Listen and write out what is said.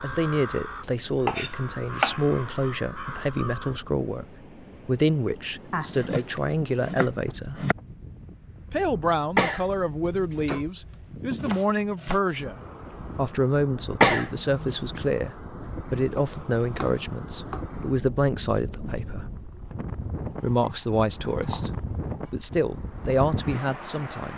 As they neared it, they saw that it contained a small enclosure of heavy metal scrollwork, within which stood a triangular elevator. Pale brown, the color of withered leaves, is the morning of Persia. After a moment or two, the surface was clear, but it offered no encouragements. It was the blank side of the paper, remarks the wise tourist. But still, they are to be had sometime.